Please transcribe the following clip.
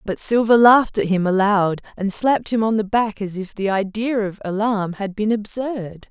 But Silver laughed at him aloud and slapped him on the back as if the idea of alarm had been absurd.